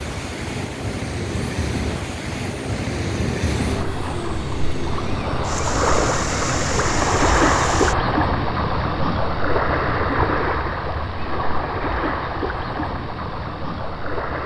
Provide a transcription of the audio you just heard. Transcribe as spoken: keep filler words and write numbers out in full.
(no speech)